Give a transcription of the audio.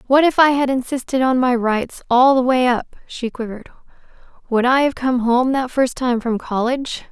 What if I had insisted on my rights all the way up? She quivered. Would I have come home that first time from college?